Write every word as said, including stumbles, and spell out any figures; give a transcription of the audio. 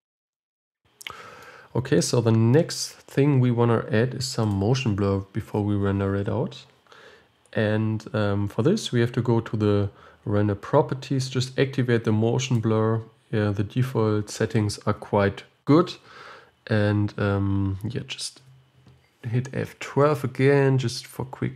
Okay, so the next thing we want to add is some motion blur before we render it out. And um, for this, we have to go to the render properties, just activate the motion blur. Yeah, the default settings are quite good. And um, yeah, just hit F twelve again, just for quick